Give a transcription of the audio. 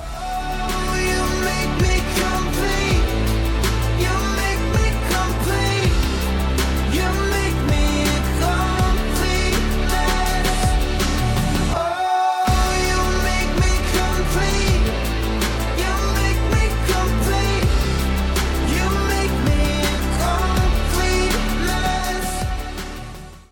(no speech)